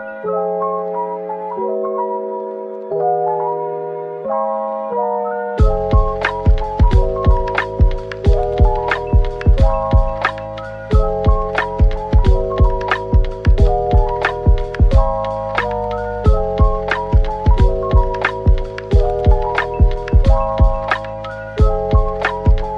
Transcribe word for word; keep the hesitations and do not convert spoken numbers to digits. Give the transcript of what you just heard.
(no speech)